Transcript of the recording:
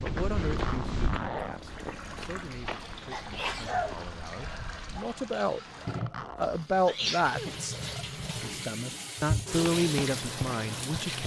But what on earth brings you to gas? So to me, not about that. He stammered. Not thoroughly made up his mind, which is